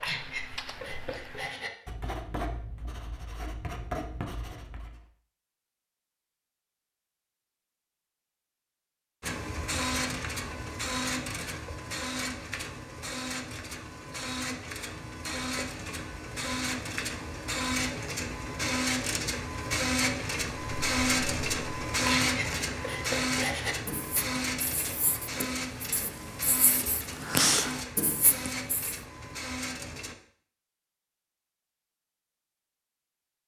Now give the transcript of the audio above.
(no speech)